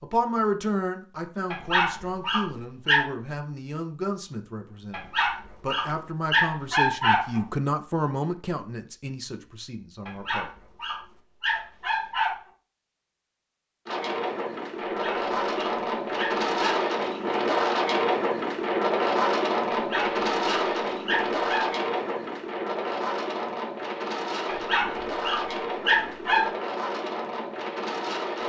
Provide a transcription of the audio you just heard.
Upon my return, I found quite a strong feeling in favor of having the young gunsmith represented. But after my conversation with you, could not for a moment countenance any such proceedings on our part.